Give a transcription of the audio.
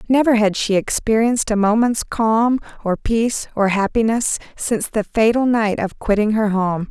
Never had she experienced a moment's calm or peace or happiness since the fatal night of quitting her home.